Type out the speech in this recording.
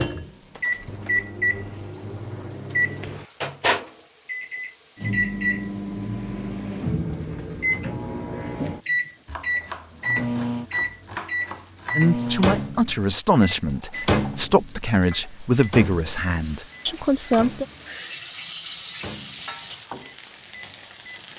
And to my utter astonishment, stopped the carriage with a vigorous hand. Confirmed.